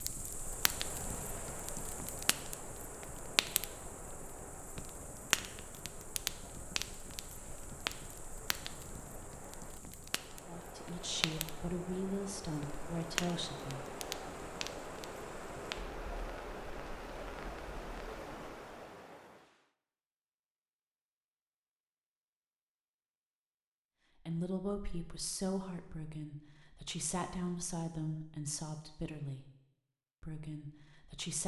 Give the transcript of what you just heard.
Each sheep put a wheel stump where a tail should be. And Little Bo Peep was so heartbroken that she sat down beside them and sobbed bitterly.